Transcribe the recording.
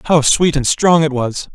How sweet and strong it was!